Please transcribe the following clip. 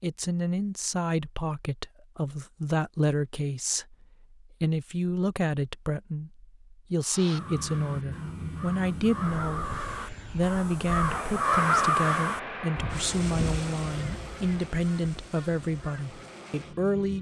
it's in an inside pocket of that letter case. And if you look at it, Breton, you'll see it's in order. When I did know, then I began to put things together and to pursue my own line, independent of everybody. Early